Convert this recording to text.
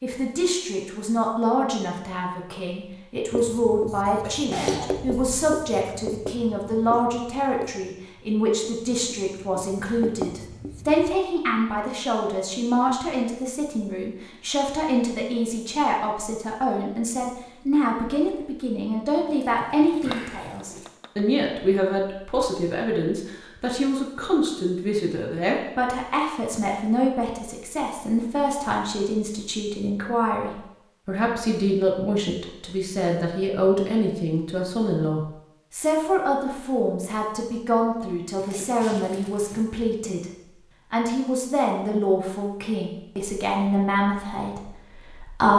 If the district was not large enough to have a king, it was ruled by a chief, who was subject to the king of the larger territory in which the district was included. Then, taking Anne by the shoulders, she marched her into the sitting room, shoved her into the easy chair opposite her own, and said, "Now begin at the beginning and don't leave out any details." And yet we have had positive evidence that he was a constant visitor there. But her efforts met with no better success than the first time she had instituted inquiry. Perhaps he did not wish it to be said that he owed anything to a son-in-law. Several other forms had to be gone through till the ceremony was completed, and he was then the lawful king. This again in the Mammoth Head.